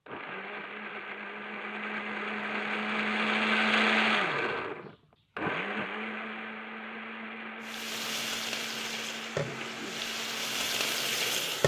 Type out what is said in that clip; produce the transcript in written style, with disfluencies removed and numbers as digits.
(no speech)